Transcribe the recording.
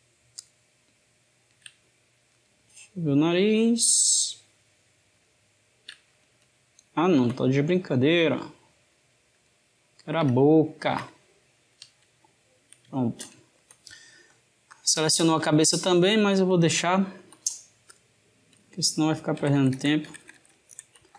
Deixa eu ver o nariz. Ah não, tá de brincadeira. Quero a boca. Pronto. Selecionou a cabeça também, mas eu vou deixar, porque senão vai ficar perdendo tempo.